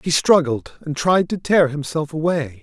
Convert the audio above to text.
He struggled and tried to tear himself away.